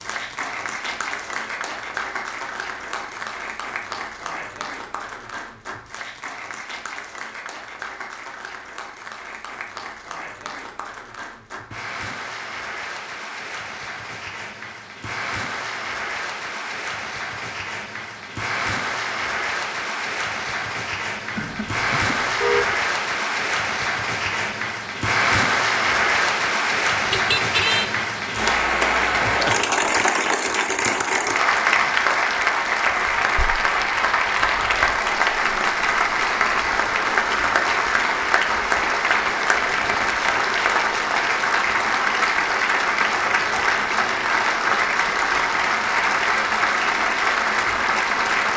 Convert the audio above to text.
(no speech)